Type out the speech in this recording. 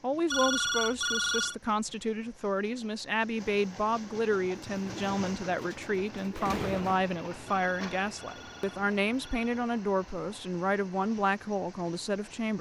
Always well-disposed to assist the constituted authorities, Miss Abby bade Bob Glittery attend the gentleman to that retreat and promptly enliven it with fire and gaslight. With our names painted on a doorpost and right of one black hole called a set of chambers,